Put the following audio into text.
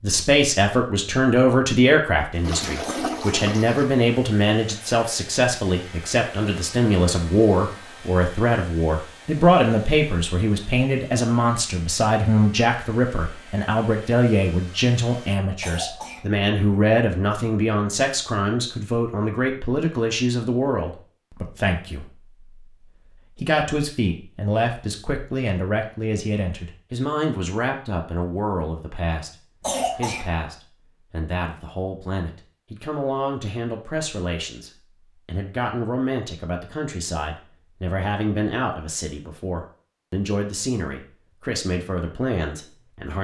The space effort was turned over to the aircraft industry, which had never been able to manage itself successfully except under the stimulus of war or a threat of war. They brought him the papers where he was painted as a monster beside whom Jack the Ripper and Albert Delier were gentle amateurs. The man who read of nothing beyond sex crimes could vote on the great political issues of the world. But thank you. He got to his feet and left as quickly and directly as he had entered. His mind was wrapped up in a whirl of the past. His past, and that of the whole planet. He'd come along to handle press relations, and had gotten romantic about the countryside, never having been out of a city before. Enjoyed the scenery. Chris made further plans, and